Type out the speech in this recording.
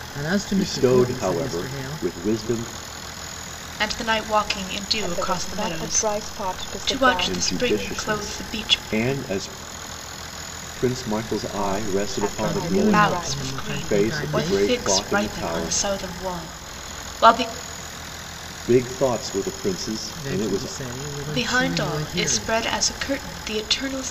bestowed, however, with wisdom, and the night walking in dew across the meadows, to watch the spring clothe the beach, and as Prince Michael's eye rested upon the glowing face of the great clock in the tower, on the southern wall, while big thoughts were the prince's, and it was behind all is spread as a curtain the eternal